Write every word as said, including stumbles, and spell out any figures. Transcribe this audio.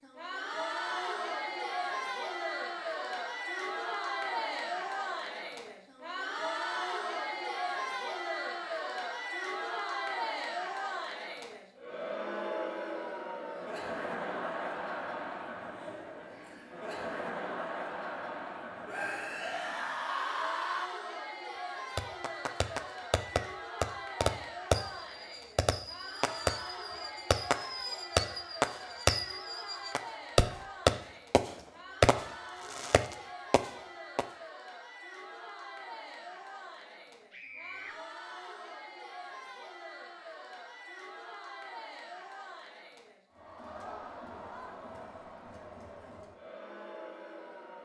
(no speech)